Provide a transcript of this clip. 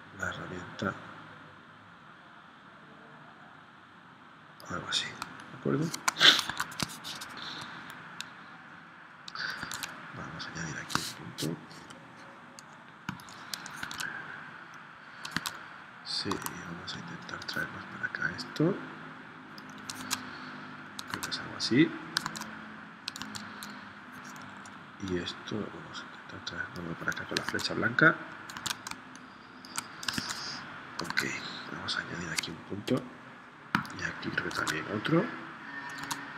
la herramienta, algo así, ¿de acuerdo? Vamos a añadir aquí un punto. Sí, vamos a intentar traer más para acá esto. Creo que es algo así. Y esto vamos a intentar traerlo para acá con la flecha blanca. Ok, vamos a añadir aquí un punto. Y aquí creo que también otro.